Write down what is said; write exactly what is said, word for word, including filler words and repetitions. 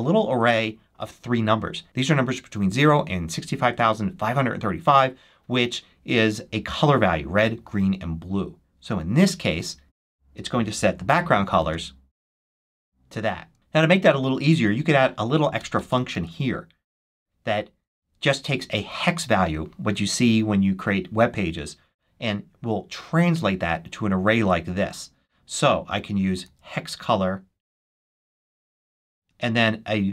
a little array of three numbers. These are numbers between zero and sixty-five thousand five hundred thirty-five, which is a color value, red, green, and blue. So in this case it's going to set the background colors to that. Now to make that a little easier you could add a little extra function here that just takes a hex value, what you see when you create web pages, and will translate that to an array like this. So I can use hex color and then a